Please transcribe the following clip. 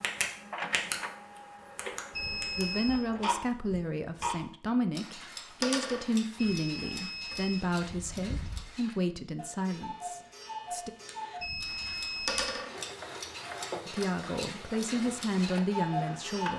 The venerable scapulary of St. Dominic gazed at him feelingly, then bowed his head and waited in silence. Tiago, placing his hand on the young man's shoulder,